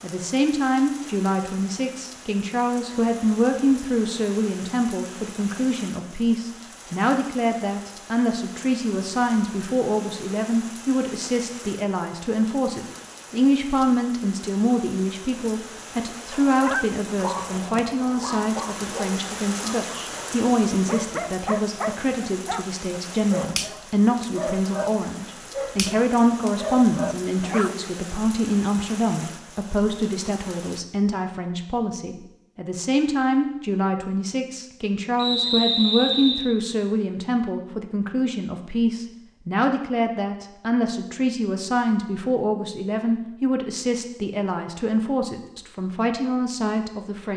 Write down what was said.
At the same time, July 26, King Charles, who had been working through Sir William Temple for the conclusion of peace, now declared that, unless a treaty was signed before August 11, he would assist the Allies to enforce it. The English Parliament, and still more the English people, had throughout been averse from fighting on the side of the French against the Dutch. He always insisted that he was accredited to the States General, and not to the Prince of Orange, and carried on correspondence and intrigues with the party in Amsterdam, opposed to the stadholder's anti-French policy. At the same time, July 26, King Charles, who had been working through Sir William Temple for the conclusion of peace, now declared that, unless a treaty was signed before August 11, he would assist the Allies to enforce it, from fighting on the side of the French